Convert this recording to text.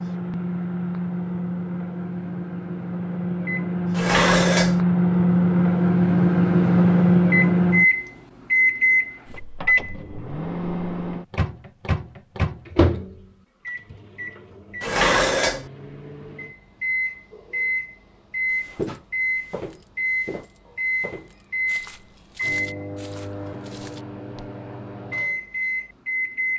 (no speech)